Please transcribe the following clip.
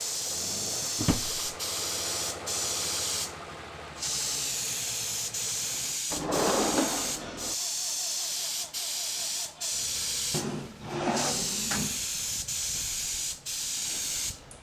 (no speech)